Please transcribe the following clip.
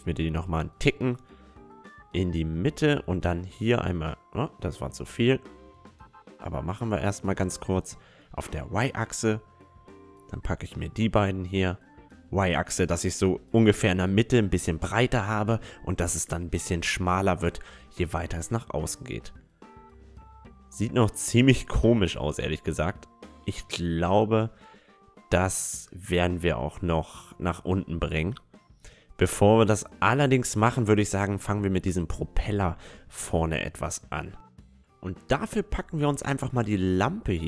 mir die nochmal einen Ticken in die Mitte und dann hier einmal, oh, das war zu viel, aber machen wir erstmal ganz kurz auf der Y-Achse. Dann packe ich mir die beiden hier. Y-Achse, dass ich so ungefähr in der Mitte ein bisschen breiter habe und dass es dann ein bisschen schmaler wird, je weiter es nach außen geht. Sieht noch ziemlich komisch aus, ehrlich gesagt. Ich glaube, das werden wir auch noch nach unten bringen. Bevor wir das allerdings machen, würde ich sagen, fangen wir mit diesem Propeller vorne etwas an. Und dafür packen wir uns einfach mal die Lampe hier